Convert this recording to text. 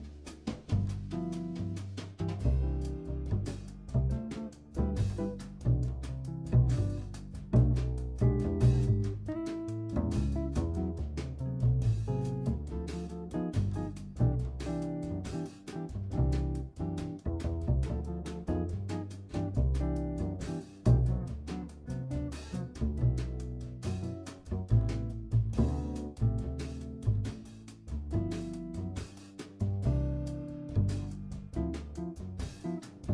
(no speech)